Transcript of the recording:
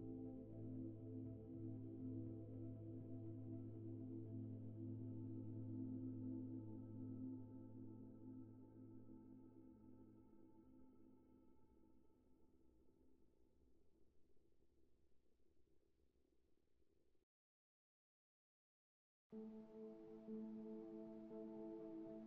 (no speech)